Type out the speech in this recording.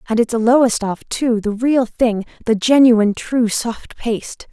And it's a lowest off too, the real thing, the genuine, true soft paste.